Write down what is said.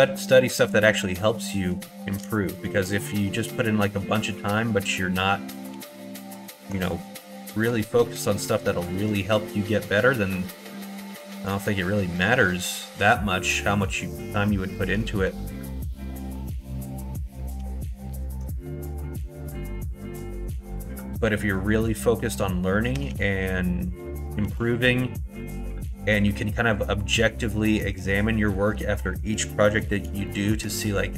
study stuff that actually helps you improve, because if you just put in like a bunch of time but you're not, you know, really focused on stuff that'll really help you get better, then I don't think it really matters that much how much time you would put into it. But if you're really focused on learning and improving, and you can kind of objectively examine your work after each project that you do to see like